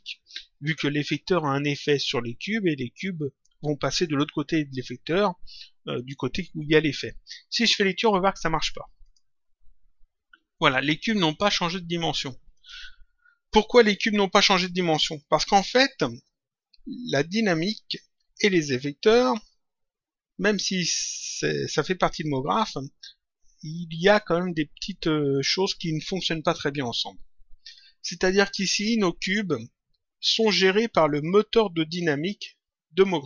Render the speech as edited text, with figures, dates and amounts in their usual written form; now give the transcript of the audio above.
vu que l'effecteur a un effet sur les cubes, et les cubes vont passer de l'autre côté de l'effecteur, du côté où il y a l'effet. Si je fais lecture, on va voir que ça marche pas. Voilà, les cubes n'ont pas changé de dimension. Pourquoi les cubes n'ont pas changé de dimension? Parce qu'en fait, la dynamique et les effecteurs, même si ça fait partie de MoGraph, il y a quand même des petites choses qui ne fonctionnent pas très bien ensemble. C'est-à-dire qu'ici, nos cubes sont gérés par le moteur de dynamique de MoGraph.